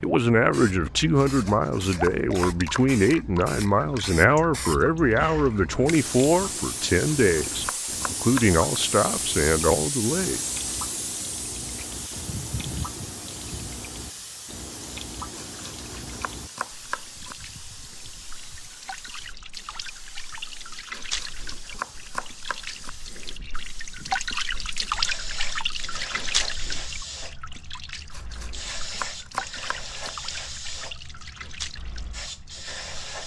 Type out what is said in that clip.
It was an average of 200 miles a day, or between 8 and 9 miles an hour for every hour of the 24 for 10 days, including all stops and all delays.